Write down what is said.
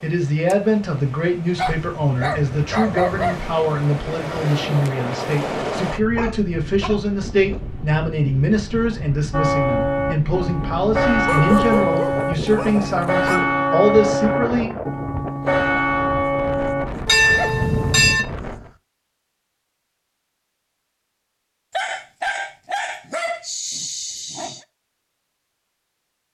It is the advent of the great newspaper owner as the true governing power in the political machinery of the state, superior to the officials in the state, nominating ministers and dismissing them, imposing policies and, in general, usurping sovereignty, all this secretly.